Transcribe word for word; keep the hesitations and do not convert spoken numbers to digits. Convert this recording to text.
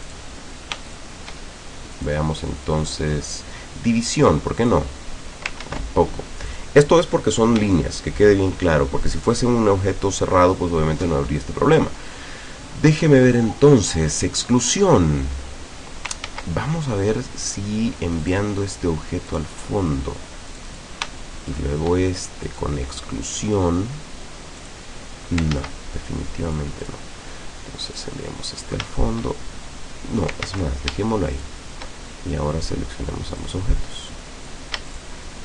Veamos entonces división, ¿por qué no? Tampoco. Esto es porque son líneas, que quede bien claro, porque si fuese un objeto cerrado, pues obviamente no habría este problema. Déjeme ver entonces, exclusión. Vamos a ver si enviando este objeto al fondo y luego este con exclusión, no, definitivamente no. Entonces enviamos este al fondo, no, es más, dejémoslo ahí y ahora seleccionamos ambos objetos.